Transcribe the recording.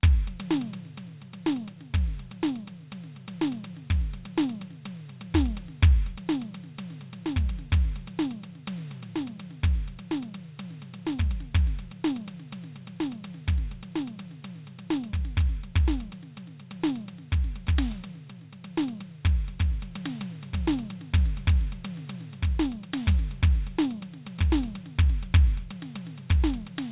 (no speech)